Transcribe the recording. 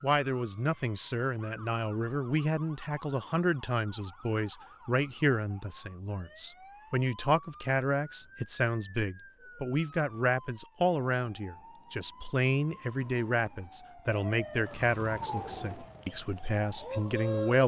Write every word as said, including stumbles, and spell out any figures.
Why, there was nothing, sir, in that Nile River we hadn't tackled a hundred times as boys right here on the Saint Lawrence. When you talk of cataracts, it sounds big, but we've got rapids all around here. Just plain, everyday rapids that'll make their cataracts look sick. Weeks would pass in getting the whale